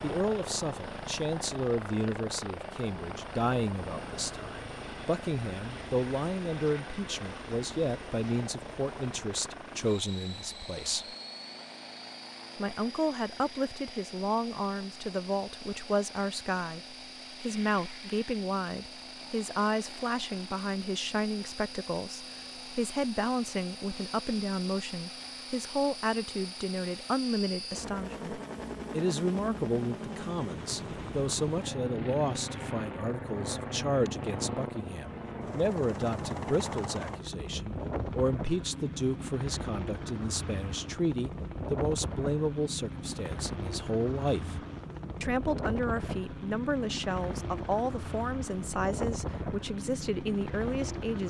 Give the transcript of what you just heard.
The Earl of Suffolk, Chancellor of the University of Cambridge, dying about this time, Buckingham, though lying under impeachment, was yet, by means of court interest, chosen in his place. My uncle had uplifted his long arms to the vault which was our sky, his mouth gaping wide, his eyes flashing behind his shining spectacles, his head balancing with an up-and-down motion. His whole attitude denoted unlimited astonishment. It is remarkable that the Commons, though so much at a loss to find articles of charge against Buckingham, never adopted Bristol's accusation or impeached the Duke for his conduct in the Spanish treaty, the most blamable circumstance in his whole life. Trampled under our feet numberless shelves of all the forms and sizes which existed in the earliest ages